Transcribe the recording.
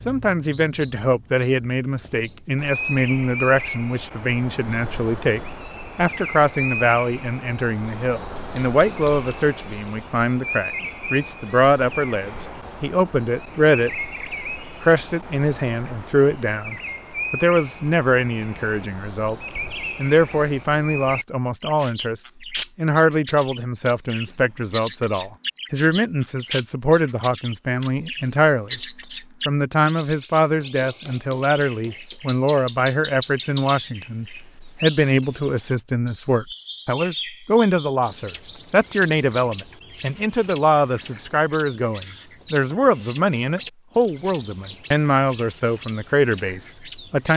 Sometimes he ventured to hope that he had made a mistake in estimating the direction which the vein should naturally take, after crossing the valley and entering the hill. In the white glow of a search-beam we climbed the crag, reached the broad upper ledge. He opened it, read it, crushed it in his hand, and threw it down. But there was never any encouraging result, and therefore he finally lost almost all interest, and hardly troubled himself to inspect results at all. His remittances had supported the Hawkins family entirely, from the time of his father's death until latterly, when Laura, by her efforts in Washington, had been able to assist in this work. Tellers, go into the law, sir. That's your native element. And into the law the subscriber is going. There's worlds of money in it. Whole worlds of money. 10 miles or so from the crater base, a tiny